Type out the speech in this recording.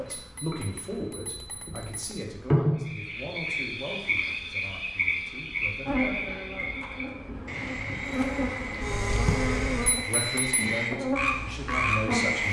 But looking forward, I could see at a glance that if one or two wealthy members of our community were very reference should have no such